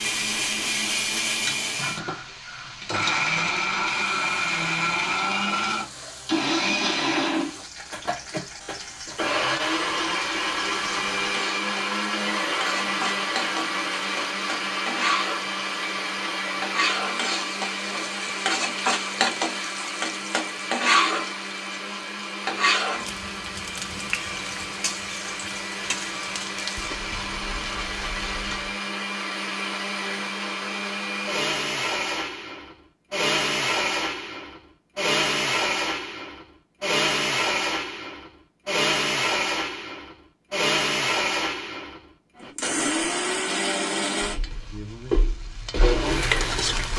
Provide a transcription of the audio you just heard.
(no speech)